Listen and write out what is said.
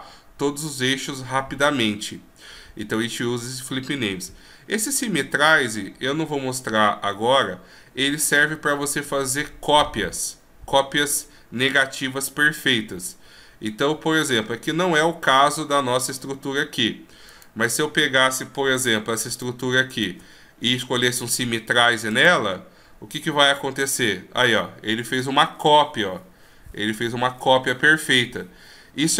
todos os eixos rapidamente. Então, it uses flip names. Esse symmetrize, eu não vou mostrar agora, ele serve para você fazer cópias negativas perfeitas. Então, por exemplo, aqui não é o caso da nossa estrutura aqui. Mas se eu pegasse, por exemplo, essa estrutura aqui e escolhesse um symmetrize nela, o que vai acontecer? Aí, ó, ele fez uma cópia, ó. Ele fez uma cópia perfeita. Isso